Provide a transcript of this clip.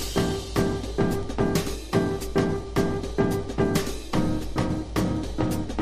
(no speech)